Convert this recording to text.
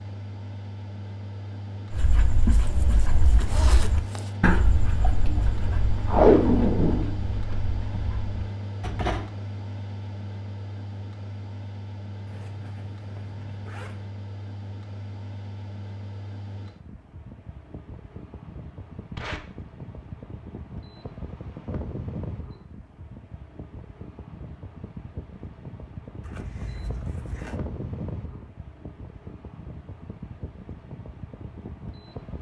(no speech)